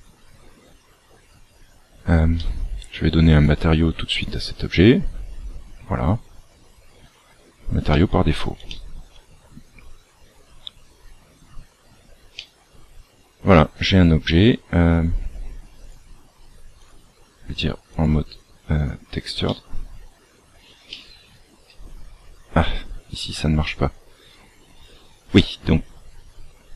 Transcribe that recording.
Je vais donner un matériau tout de suite à cet objet. Voilà. Matériau par défaut. Voilà, j'ai un objet. Je vais dire en mode textured. Ah, ici ça ne marche pas. Oui, donc